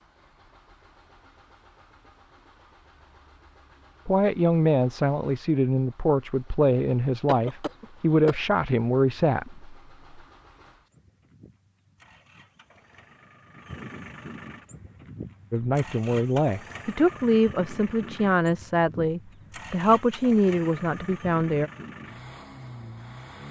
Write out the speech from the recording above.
quiet young man silently seated in the porch would play in his life, he would have shot him where he sat. Would have knifed him where he lay. He took leave of Simplicianus sadly. The help which he needed was not to be found there.